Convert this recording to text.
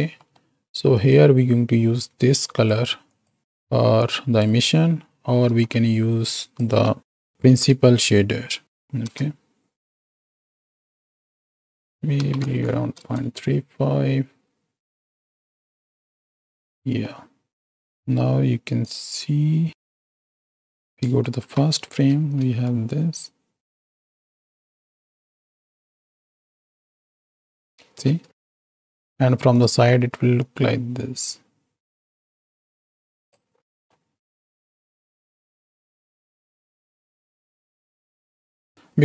So here we're going to use this color for the emission, or we can use the principal shader. Okay, maybe around 0.35. Yeah, now you can see, if we go to the first frame, we have this. See, and from the side it will look like this.